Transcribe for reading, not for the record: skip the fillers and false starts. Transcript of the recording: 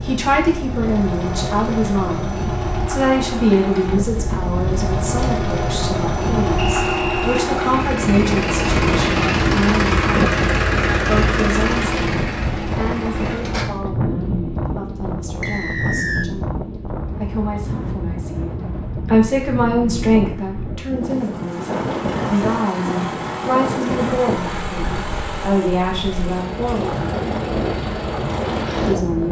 He tried to keep her image out of his mind, so that he should be able to use its powers with some approach to that coolness which the complex nature of the situation finally required, both for his own sake and as the faithful follower of Mr. Jones in general. "I kill myself when I see you. I am sick of my own strength that turns in, of course, and dies and rises no more like a flame out of the ashes of that horrible thing," was my